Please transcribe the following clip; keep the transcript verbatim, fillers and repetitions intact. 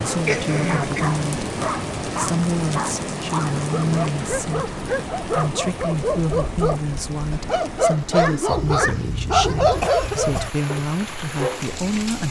So that you have begun some words she remains and trickling through her fingers while some tears of misery she shed. So it be allowed to have the honor and